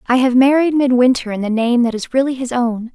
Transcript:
I have married Midwinter in the name that is really his own.